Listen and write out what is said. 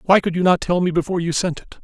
Why could you not tell me before you sent it?